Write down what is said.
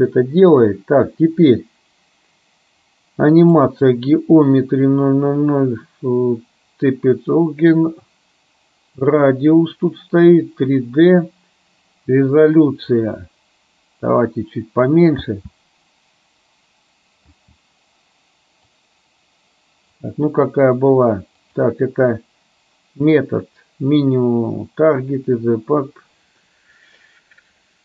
это делает. Так, теперь анимация Geometry 000 T500 радиус тут стоит, 3D, резолюция. Давайте чуть поменьше. Так, ну какая была. Так, это метод минимум таргет из